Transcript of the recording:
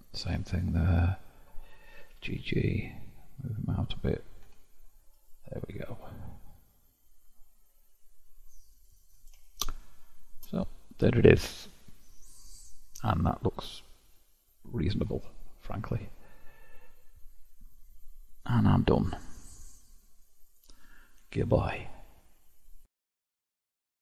Same thing there. GG. Move them out a bit. There we go. So there it is. And that looks reasonable, frankly. And I'm done. Goodbye.